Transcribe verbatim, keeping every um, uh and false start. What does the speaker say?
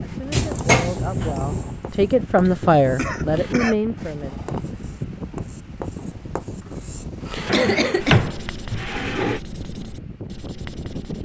As soon as it boils up well, take it from the fire. Let it remain for a minute.